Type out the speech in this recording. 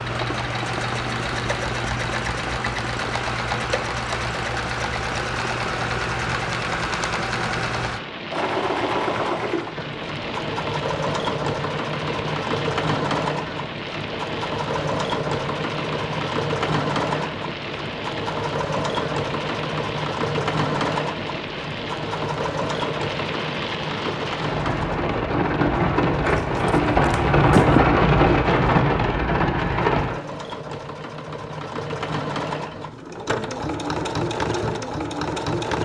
(no speech)